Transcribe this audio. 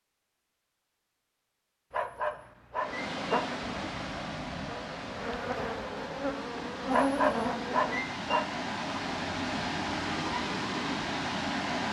(no speech)